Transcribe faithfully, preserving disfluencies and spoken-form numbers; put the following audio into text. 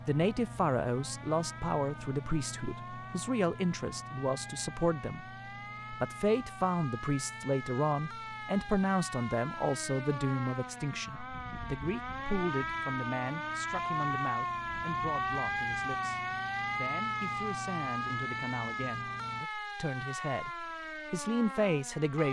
The native pharaohs lost power through the priesthood, whose real interest it was to support them. But fate found the priests later on and pronounced on them also the doom of extinction. The Greek pulled it from the man, struck him on the mouth, and brought blood to his lips. Then he threw sand into the canal again, turned his head. His lean face had a grey